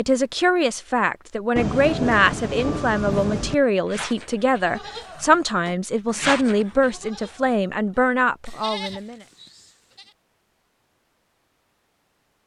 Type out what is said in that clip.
It is a curious fact that when a great mass of inflammable material is heaped together, sometimes it will suddenly burst into flame and burn up all in a minute.